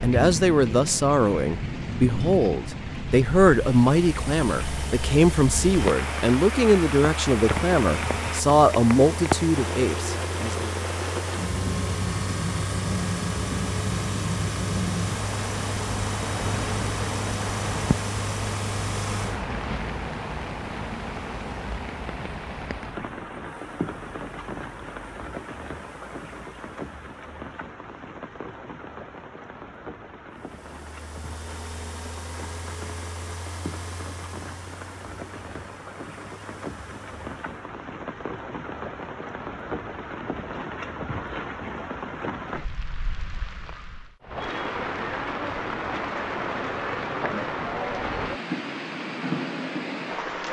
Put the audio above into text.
And as they were thus sorrowing, behold, they heard a mighty clamor that came from seaward, and looking in the direction of the clamor, saw a multitude of apes.